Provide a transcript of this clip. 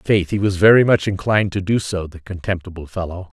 faith. He was very much inclined to do so, the contemptible fellow.